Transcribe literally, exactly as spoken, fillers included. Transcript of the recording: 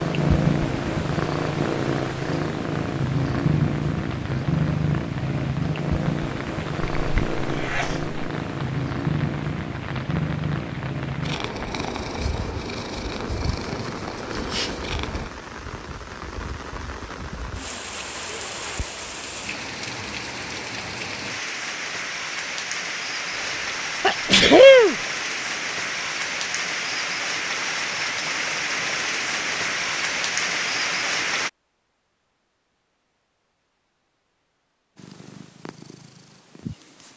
(no speech)